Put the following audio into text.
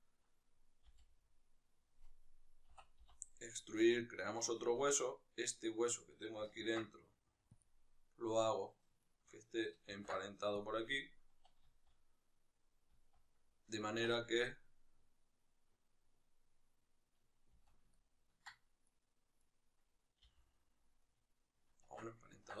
extruir, creamos otro hueso. Este hueso que tengo aquí dentro lo hago que esté emparentado por aquí, de manera que